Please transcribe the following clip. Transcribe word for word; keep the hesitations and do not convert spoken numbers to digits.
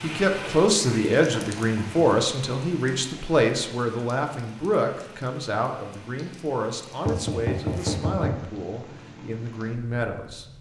He kept close to the edge of the green forest until he reached the place where the Laughing Brook comes out of the green forest on its way to the Smiling Pool in the green meadows.